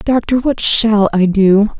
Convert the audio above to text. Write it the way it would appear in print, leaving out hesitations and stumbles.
Doctor, what shall I do?